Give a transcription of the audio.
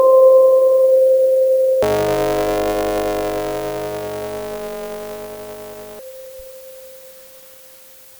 (no speech)